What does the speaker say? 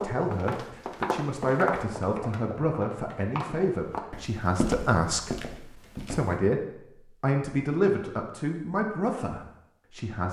Tell her that she must direct herself to her brother for any favour she has to ask. So, my dear, I am to be delivered up to my brother. She has